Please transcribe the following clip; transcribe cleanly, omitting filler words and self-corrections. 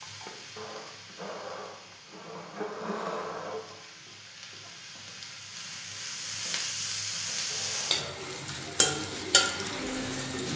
(no speech)